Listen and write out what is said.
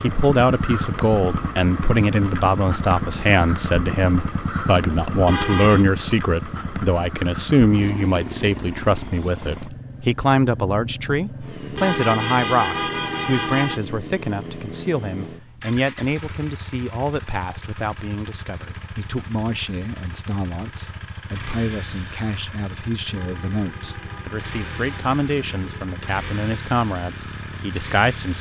He pulled out a piece of gold, and putting it into Baba Mustapha's hand, said to him, "I do not want to learn your secret, though I can assume you might safely trust me with it." He climbed up a large tree, planted on a high rock, whose branches were thick enough to conceal him, and yet enabled him to see all that passed without being discovered. He took my share and Starlight's, and paid us in cash out of his share of the notes. He received great commendations from the captain and his comrades. He disguised himself